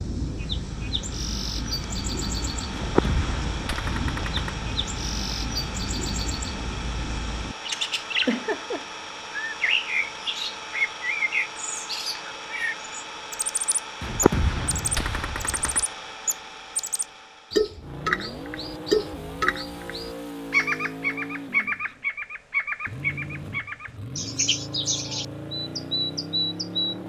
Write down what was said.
(no speech)